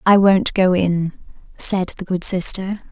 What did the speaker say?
"I won't go in," said the good sister.